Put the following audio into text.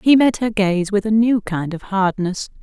He met her gaze with a new kind of hardness,